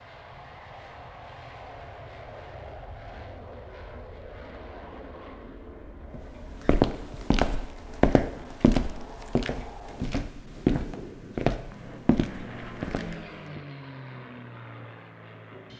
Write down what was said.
(no speech)